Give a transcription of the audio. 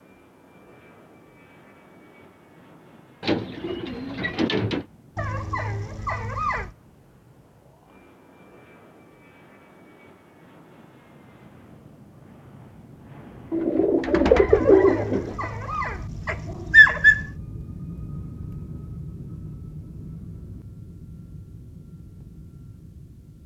(no speech)